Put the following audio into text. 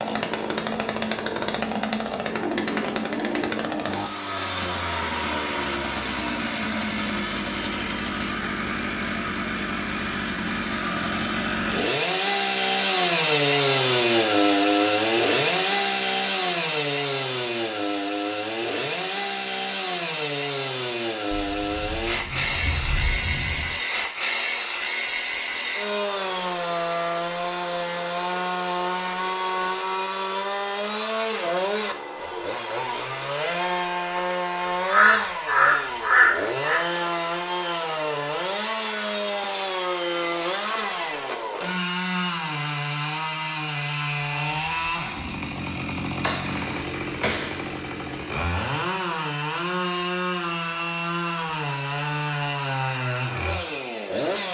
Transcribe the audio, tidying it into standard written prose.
(no speech)